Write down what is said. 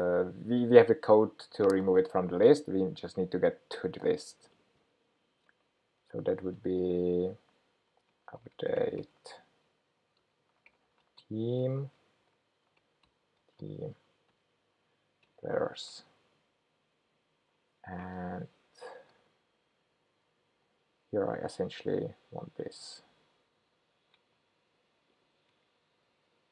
we have the code to remove it from the list. We just need to get to the list. So that would be update team players, and here I essentially want this.